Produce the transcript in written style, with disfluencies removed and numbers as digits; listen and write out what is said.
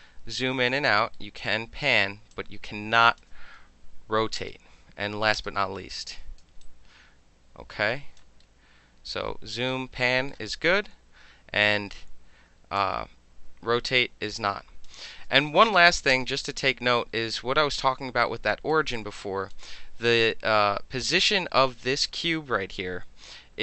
zoom in and out, you can pan, but you cannot rotate. And last but not least, okay, so zoom, pan is good, and rotate is not. And one last thing just to take note is what I was talking about with that origin before. The position of this cube right here